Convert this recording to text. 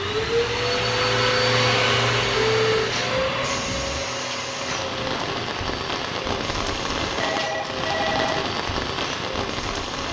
(no speech)